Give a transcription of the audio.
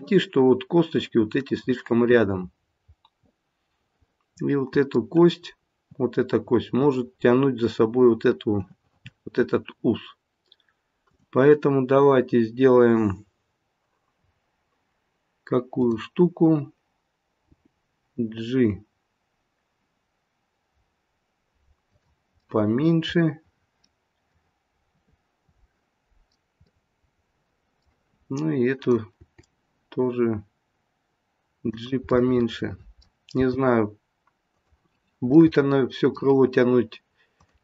что вот косточки вот эти слишком рядом. И вот эту кость, вот эта кость может тянуть за собой вот этот ус. Поэтому давайте сделаем какую штуку. G поменьше. Ну и эту тоже G поменьше. Не знаю, будет она все крыло тянуть